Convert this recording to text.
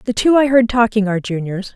The two I heard talking are juniors.